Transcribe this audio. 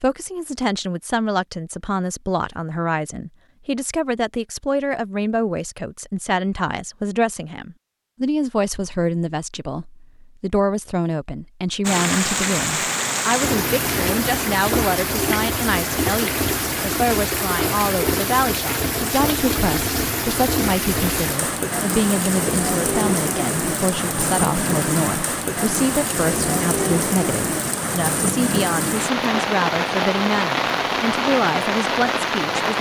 Focusing his attention with some reluctance upon this blot on the horizon, he discovered that the exploiter of rainbow waistcoats and satin ties was addressing him. Lydia's voice was heard in the vestibule. The door was thrown open, and she ran into the room. "I was in Vic's room just now with a letter to sign, and I tell you, the fur was flying all over the valley shop." His daughter's request, for such it might be considered, of being admitted into her family again before she was set off toward the north, received at first an absolute negative. Enough to see beyond his sometimes rather forbidding manner, and to realize that his blunt speech was